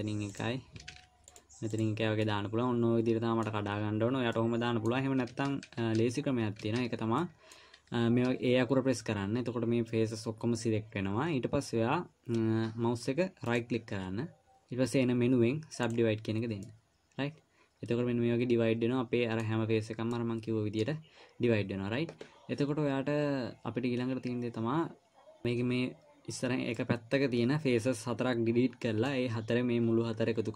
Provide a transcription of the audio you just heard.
මෙතනින් එකයි වගේ දාන්න පුළුවන්. ඔන්න ඔය විදිහට තමයි මට කඩා ගන්න ඕන. ඔයාට ඔහොම දාන්න පුළුවන්. එහෙම නැත්නම් ලේසි ක්‍රමයක් තියෙනවා. ඒක තමයි මේ ඒ අකුර ප්‍රෙස් කරන්න. එතකොට මේ ෆේසස් ඔක්කොම සිලෙක්ට් වෙනවා. ඊට පස්සේ ඔයා මවුස් එක රයිට් ක්ලික් කරන්න. ඊට පස්සේ එන මෙනුවෙන් සබ් ඩිවයිඩ් කියන එක දෙන්න. රයිට්. එතකොට මෙන්න මේ වගේ ඩිවයිඩ් වෙනවා. අපේ අර හැම ෆේස් එකක්ම අර මම කිව්ව විදිහට ඩිවයිඩ් වෙනවා. රයිට්. එතකොට ඔයාට අපිට ඊළඟට තියෙන දේ තමයි මේක මේ ඉස්සරහින් එක පැත්තක තියෙන ෆේසස් 4ක් ඩිලීට් කරලා ඒ 4 මේ මුළු 4 එකතු